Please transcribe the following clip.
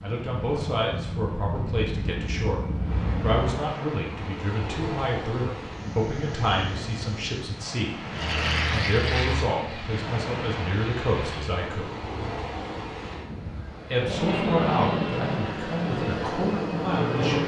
I looked on both sides for a proper place to get to shore, for I was not willing to be driven too high up the river, hoping in time to see some ships at sea, and therefore resolved to place myself as near the coast as I could. Ebbed so far out that I could come within a quarter of a mile of the ship.